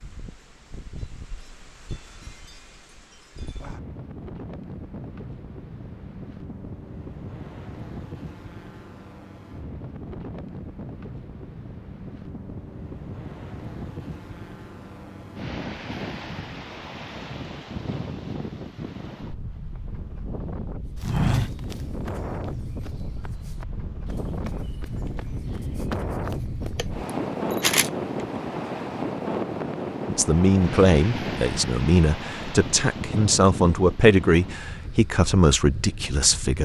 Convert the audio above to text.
It's the mean claim, there is no meaner, to tack himself onto a pedigree. He cut a most ridiculous figure.